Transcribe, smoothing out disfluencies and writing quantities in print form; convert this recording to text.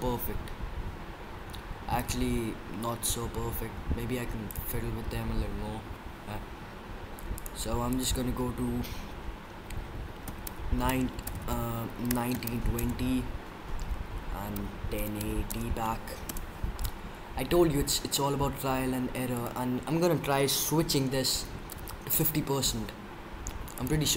perfect. Actually, not so perfect. Maybe I can fiddle with them a little more. So I'm just gonna go to 1920 and 1080 back. I told you it's all about trial and error, and I'm gonna try switching this to 50%. I'm pretty sure